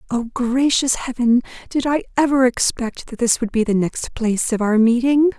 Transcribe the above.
Oh, gracious heaven, did I ever expect that this would be the next place of our meeting?